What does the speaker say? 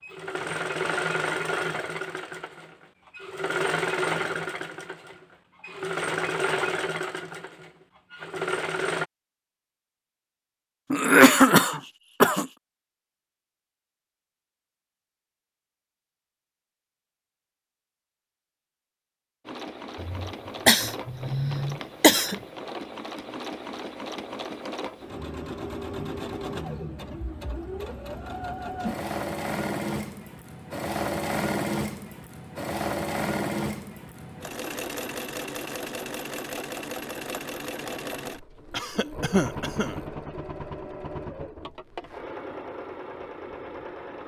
(no speech)